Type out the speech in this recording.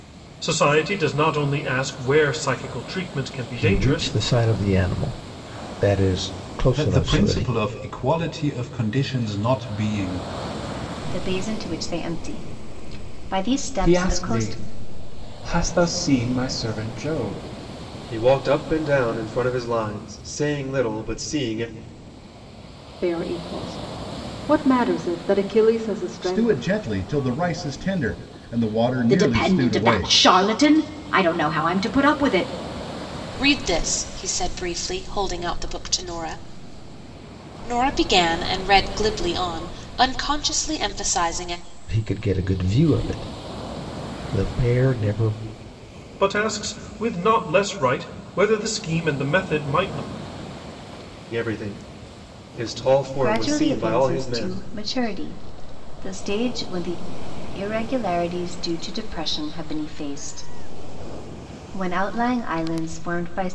Society does not only ask where psychical treatment can be dangerous. Reach the side of the animal. That is close enough. The principle of equality of conditions not being. The basin to which they empty. By these steps he asked me, "Hast thou seen my servant Job?" He walked up and down in front of his lines, saying little but seeing it. They are equals. What matters it that Achilles has a strength? Stew it gently till the rice is tender, and the water nearly stewed away. The dependent of that charlatan? I don't know how I'm to put up with it. "Read this," he said briefly, holding out the book to Nora. Nora began and read glibly on, unconsciously emphasizing it. He could get a good view of it. The pair never... But asks, with not less right, whether the scheme and the method might not... Everything. His tall form was seen by all his men. To maturity, the stage when the irregularities due to depression have been effaced. When outlying islands formed by